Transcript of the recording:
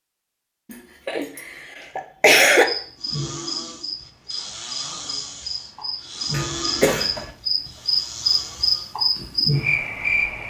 (no speech)